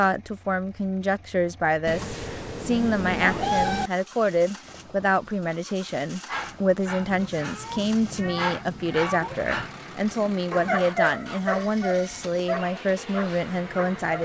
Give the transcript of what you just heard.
to form conjectures by this, seeing that my action had accorded, without premeditation, with his intentions, came to me a few days after, and told me what he had done, and how wondrously my first movement had coincided